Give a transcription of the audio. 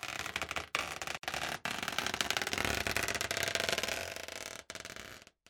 (no speech)